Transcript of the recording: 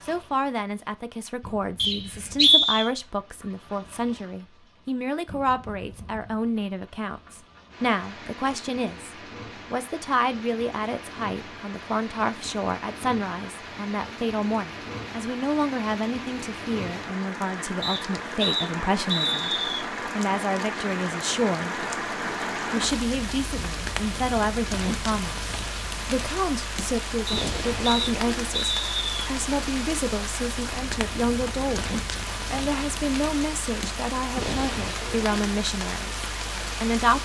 So far then as Ethicus records the existence of Irish books in the 4th century, he merely corroborates our own native accounts. Now, the question is, was the tide really at its height on the Clontarf shore at sunrise on that fatal morning? As we no longer have anything to fear in regard to the ultimate fate of Impressionism, and as our victory is assured, we should behave decently and settle everything in common. "The Count," said Gilbert, with laughing emphasis, "has not been visible since he entered yonder doorway, and there has been no message that I have heard of." The Roman missionaries. And the